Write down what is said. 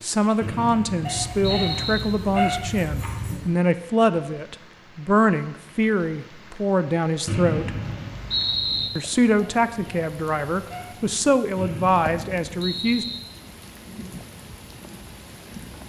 Some of the contents spilled and trickled upon his chin, and then a flood of it, burning fury, poured down his throat. The pseudo-taxicab driver was so ill-advised as to refuse